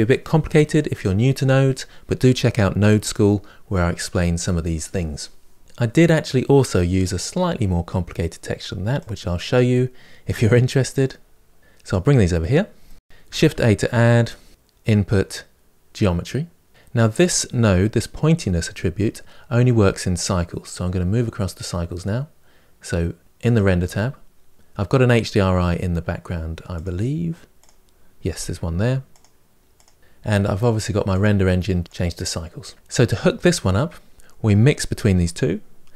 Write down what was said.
A bit complicated if you're new to Nodes, but do check out Node School where I explain some of these things. I did actually also use a slightly more complicated texture than that, which I'll show you if you're interested. So I'll bring these over here. Shift A to add, input, geometry. Now this node, this pointiness attribute, only works in cycles. So I'm going to move across to cycles now. So in the render tab, I've got an HDRI in the background, I believe. Yes, there's one there. And I've obviously got my render engine changed to cycles. So to hook this one up, we mix between these two.